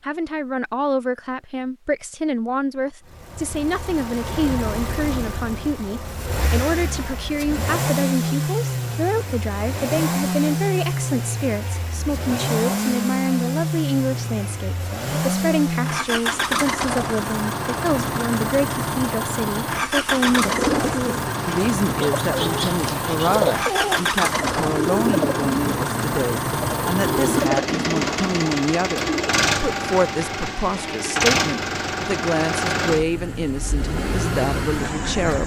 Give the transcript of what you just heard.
Haven't I run all over Clapham, Brixton and Wandsworth, to say nothing of an occasional incursion upon Putney, in order to procure you 6 pupils? Throughout the drive, the banker had been in very excellent spirits, smoking cheroots and admiring the lovely English landscape, the spreading pastures, the glimpses of woodland, the hills beyond the great cathedral city, purple in the distance. The reason is that Lieutenant Ferrara and Captain Corleone were going with us today, and that this hat is more cunning than the other. Put forth this preposterous statement with a glance as grave and innocent as that of a little cherub.